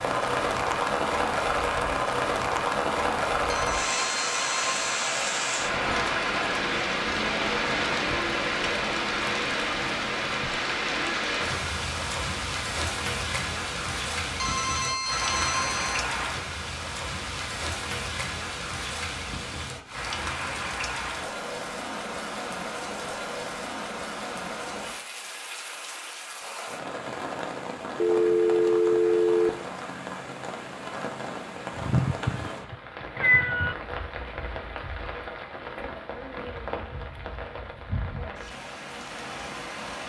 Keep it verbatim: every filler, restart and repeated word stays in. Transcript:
(no speech)